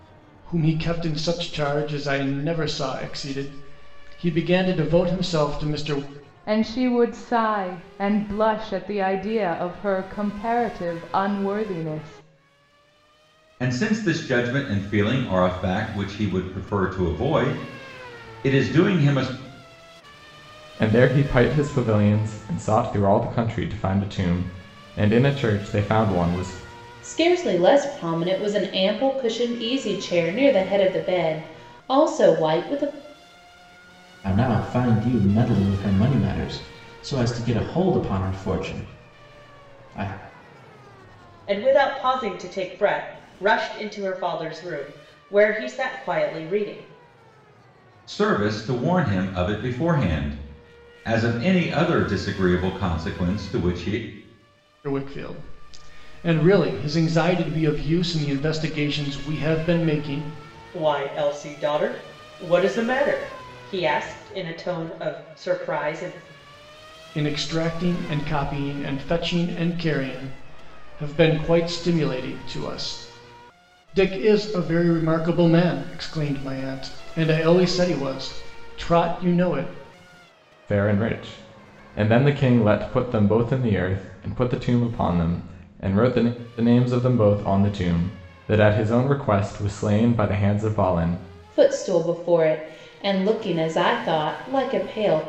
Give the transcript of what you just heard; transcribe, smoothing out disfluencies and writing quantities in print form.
whom he kept in such charge as I never saw exceeded, he began to devote himself to Mr. And she would sigh and blush at the idea of her comparative unworthiness. And since this judgment and feeling are a fact which he would prefer to avoid, it is doing him a... And there he pight his pavilions, and sought through all the country to find a tomb, and in a church they found one was... Scarcely less prominent was an ample cushioned easy chair near the head of the bed, also white with a... I now find you meddling with her money matters, so as to get a hold upon her fortune. And without pausing to take breath, rushed into her father's room, where he sat quietly reading. Service to warn him of it beforehand, as of any other disagreeable consequence to which he... Wickfield. And really, his anxiety to be of use in the investigations we have been making... Why, Elsie, daughter, what is the matter? He asked in a tone of surprise and... In extracting and copying and fetching and carrying have been quite stimulating to us. Dick is a very remarkable man, exclaimed my aunt, and I always said he was. Trot, you know it. Fair and rich. And then the king let put them both in the earth, and put the tomb upon them, and wrote the names of them both on the tomb, that at his own request was slain by the hands of Balin. Footstool before it, and looking, as I thought, like a pale